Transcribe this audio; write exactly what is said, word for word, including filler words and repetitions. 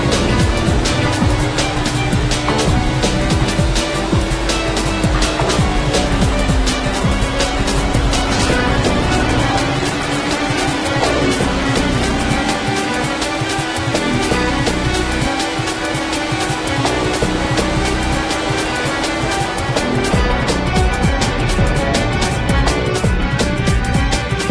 (no speech)